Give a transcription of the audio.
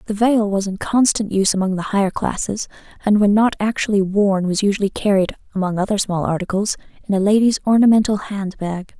The veil was in constant use among the higher classes, and when not actually worn was usually carried, among other small articles, in a lady's ornamental handbag.